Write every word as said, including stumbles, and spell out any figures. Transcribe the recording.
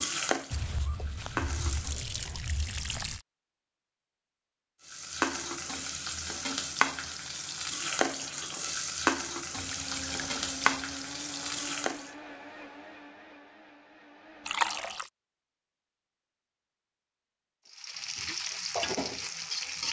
(no speech)